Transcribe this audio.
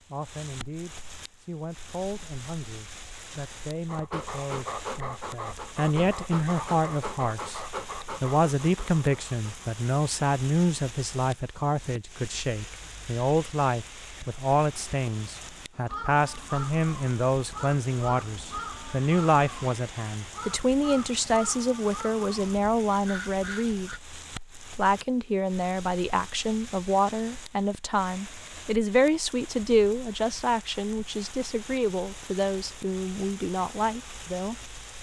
Often, indeed, she went cold and hungry, that they might be clothed and fed. And yet, in her heart of hearts, there was a deep conviction that no sad news of his life at Carthage could shake. The old life, with all its stains, had passed from him in those cleansing waters. The new life was at hand. Between the interstices of wicker was a narrow line of red reed, blackened here and there by the action of water and of time. It is very sweet to do a just action which is disagreeable to those whom we do not like, though.